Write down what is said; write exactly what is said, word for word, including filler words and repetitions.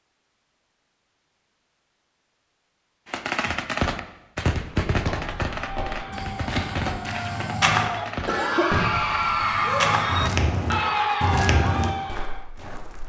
(no speech)